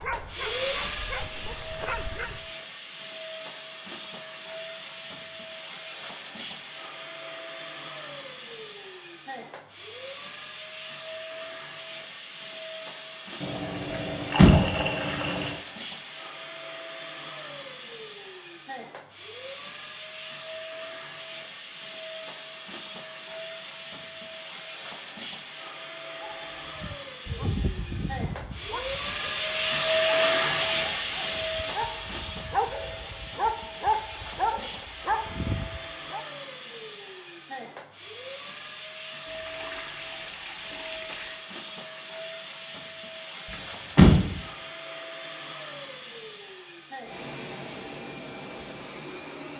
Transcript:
(no speech)